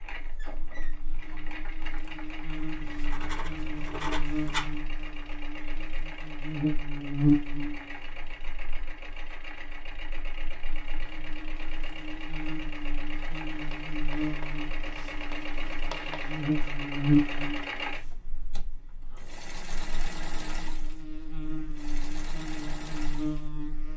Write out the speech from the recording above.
(no speech)